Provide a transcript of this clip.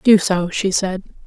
"Do so," she said.